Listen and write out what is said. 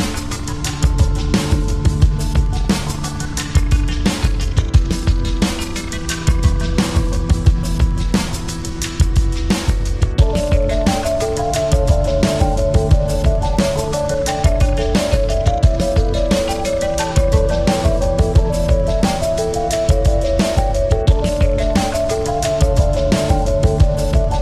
(no speech)